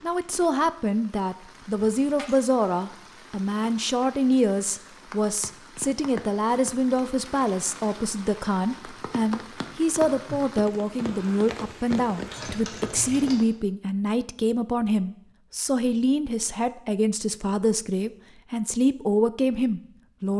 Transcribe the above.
Now it so happened that the Wazir of Basora, a man short in years, was sitting at the lattice window of his palace opposite the Khan, and he saw the porter walking the mule up and down with exceeding weeping, and night came upon him. So he leaned his head against his father's grave, and sleep overcame him. Lo